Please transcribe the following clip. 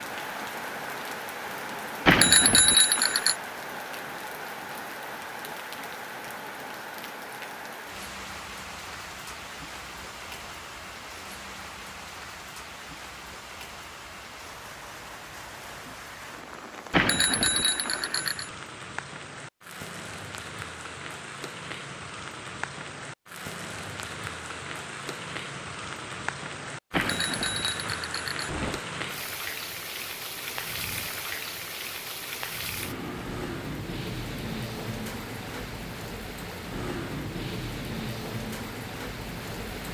(no speech)